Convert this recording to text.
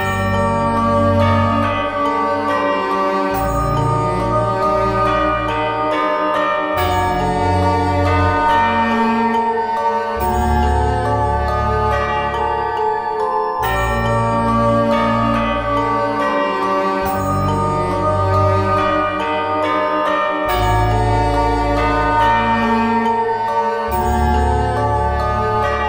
(no speech)